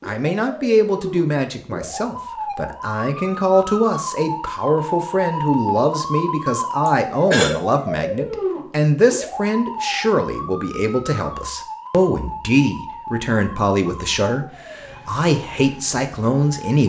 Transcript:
I may not be able to do magic myself, but I can call to us a powerful friend who loves me because I own a love magnet, and this friend surely will be able to help us." "Oh, indeed," returned Polly with a shudder. "I hate cyclones anyway."